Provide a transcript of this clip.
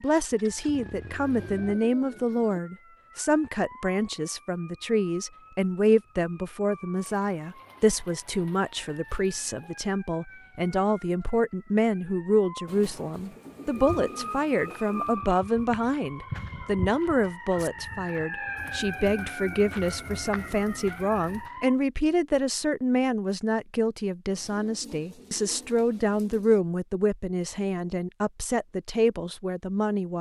Blessed is he that cometh in the name of the Lord. Some cut branches from the trees and waved them before the Messiah. This was too much for the priests of the temple and all the important men who ruled Jerusalem. The bullets fired from above and behind. The number of bullets fired. She begged forgiveness for some fancied wrong and repeated that a certain man was not guilty of dishonesty. Jesus strode down the room with the whip in his hand and upset the tables where the money was.